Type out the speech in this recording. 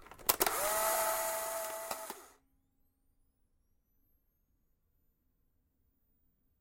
(no speech)